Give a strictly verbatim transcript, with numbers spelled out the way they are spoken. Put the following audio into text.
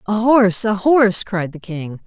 "A horse! A horse!" cried the king.